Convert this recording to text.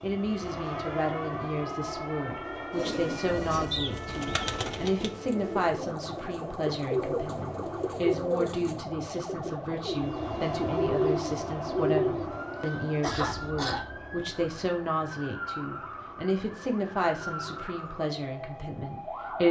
It amuses me to rattle in ears this word, which they so nauseate to you, and if it signifies some supreme pleasure and compelling, it is more due to the assistance of virtue than to any other assistance whatever. In ears this word, which they so nauseate to you, and if it signifies some supreme pleasure and contentment,